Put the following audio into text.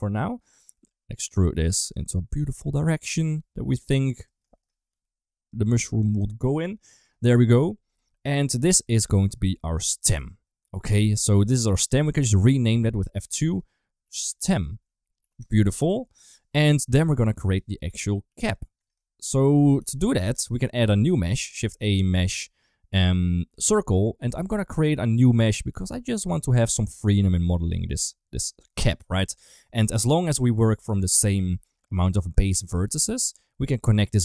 for now. Extrude this into a beautiful direction that we think the mushroom would go in. There we go. And this is going to be our stem. Okay, so this is our stem. We can just rename that with F2. Stem. Beautiful. And then we're going to create the actual cap. So to do that, we can add a new mesh. Shift A mesh circle. And I'm going to create a new mesh because I just want to have some freedom in modeling this cap, right? And as long as we work from the same amount of base vertices, we can connect this